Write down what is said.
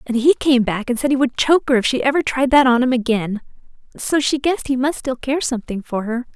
and he came back and said he would choke her if she ever tried that on him again. So she guessed he must still care something for her.